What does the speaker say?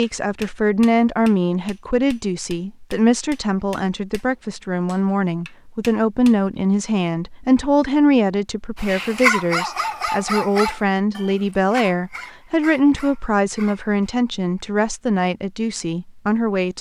weeks after Ferdinand Armine had quitted Ducie that Mr. Temple entered the breakfast room one morning with an open note in his hand, and told Henrietta to prepare for visitors, as her old friend, Lady Bellair, had written to apprise him of her intention to rest the night at Ducie on her way